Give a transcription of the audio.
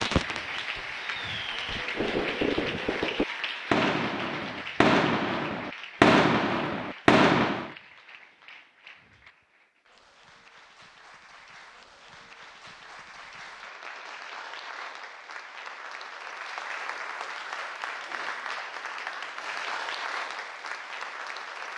(no speech)